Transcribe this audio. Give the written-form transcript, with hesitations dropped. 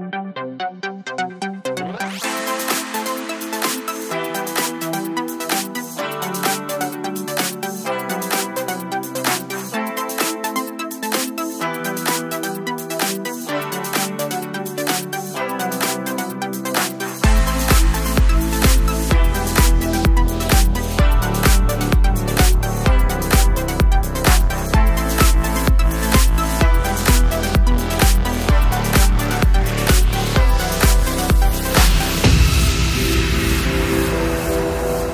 (no speech)